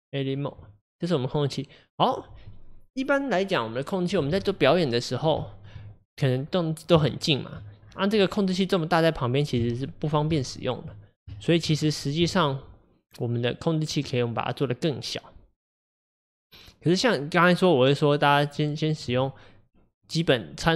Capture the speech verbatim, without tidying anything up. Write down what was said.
哎，柠檬，这是我们控制器。好，一般来讲，我们的控制器我们在做表演的时候，可能都都很近嘛。啊，这个控制器这么大在旁边，其实是不方便使用的。所以其实实际上，我们的控制器可以我们把它做得更小。可是像刚才说，我会说大家先先使用基本参